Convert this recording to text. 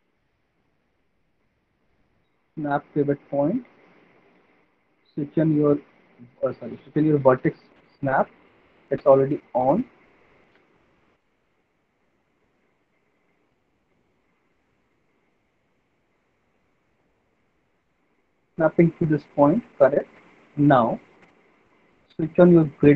Snap pivot point. Switch your vertex snap. It's already on. Snapping to this point, correct. Now switch on your grid